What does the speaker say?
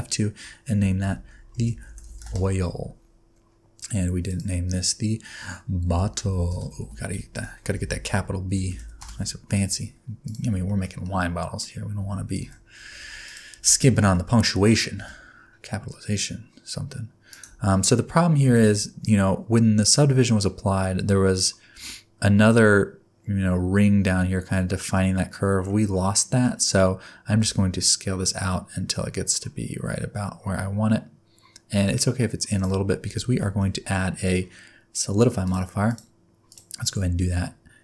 to and name that the oil. And we didn't name this the bottle. Ooh, gotta get that capital B. Nice and fancy. I mean, we're making wine bottles here. We don't want to be skipping on the punctuation, capitalization, something. So the problem here is, you know, when the subdivision was applied, there was another, you know, ring down here kind of defining that curve. We lost that, so I'm just going to scale this out until it gets to be right about where I want it. And it's okay if it's in a little bit because we are going to add a solidify modifier. Let's go ahead and do that.